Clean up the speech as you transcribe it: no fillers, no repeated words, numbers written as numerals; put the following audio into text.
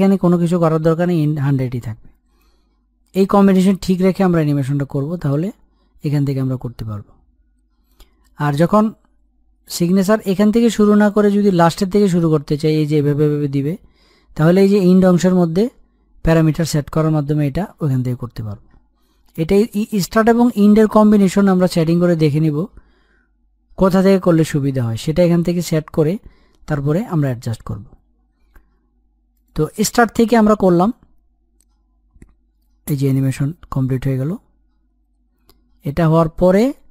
এখানে কোনো কিছু করার দরকার নেই, 100ই থাকবে। এই কম্বিনেশন ঠিক রেখে আমরা অ্যানিমেশনটা করব, তাহলে এখান থেকে আমরা করতে পারবো। আর যখন সিগনেচার এখান থেকে শুরু না করে যদি লাস্টের থেকে শুরু করতে চাই, এই যে এভাবে দিবে, তাহলে এই যে ইন্ড অংশের মধ্যে প্যারামিটার সেট করার মাধ্যমে এটা ওখান থেকে করতে পারবো। এটাই স্টার্ট এবং ইন্ডের কম্বিনেশন আমরা সেটিং করে দেখে নিব কোথা থেকে করলে সুবিধা হয়, সেটা এখান থেকে সেট করে তারপরে আমরা অ্যাডজাস্ট করব। তো স্টার্ট থেকে আমরা করলাম, এই যে অ্যানিমেশন কমপ্লিট হয়ে গেল। এটা হওয়ার পরে